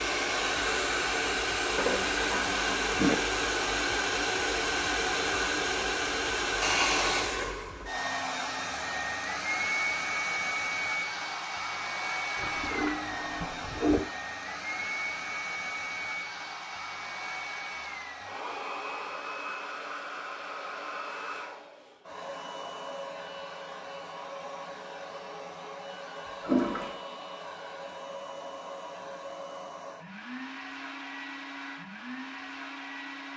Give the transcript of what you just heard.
(no speech)